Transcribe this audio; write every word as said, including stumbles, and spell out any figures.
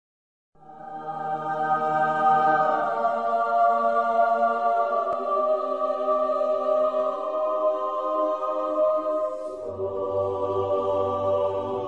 (no speech)